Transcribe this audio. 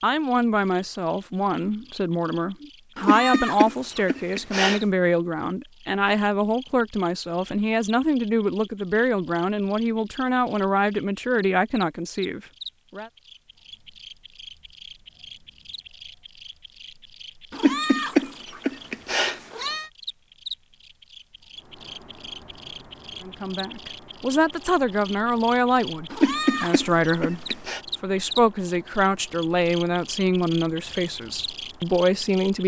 "I'm one by myself, one," said Mortimer, "high up an awful staircase commanding a burial ground, and I have a whole clerk to myself, and he has nothing to do but look at the burial ground, and what he will turn out when arrived at maturity I cannot conceive." And come back. "Was that the t'other governor, or Lawyer Lightwood?" asked Riderhood, for they spoke as they crouched or lay without seeing one another's faces, the boy seeming to be